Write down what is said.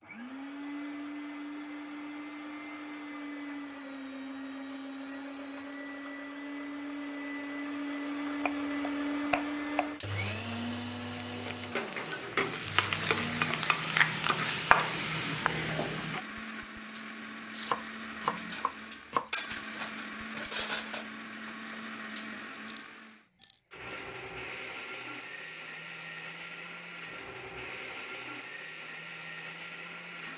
(no speech)